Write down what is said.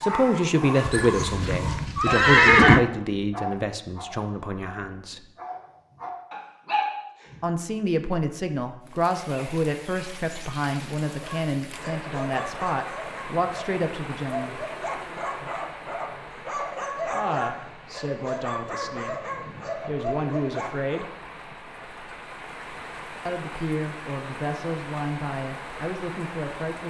Suppose you should be left a widow someday, with your husband's title deeds and investments thrown upon your hands. On seeing the appointed signal, Groslow, who had at first crept behind one of the cannon planted on that spot, walked straight up to the general. "Ah," said Mordaunt with a sneer, "there's one who is afraid." Out of the pier, or of the vessels lying by it, I was looking for a frightful